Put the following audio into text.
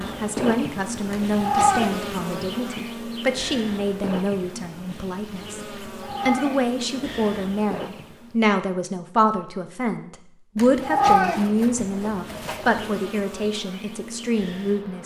has plenty customer known to stand upon her dignity, but she made them no return in politeness. And the way she would order Mary, now there was no father to offend, would have been amusing enough, but for the irritation its extreme rudeness